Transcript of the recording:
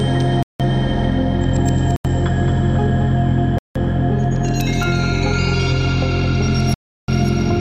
(no speech)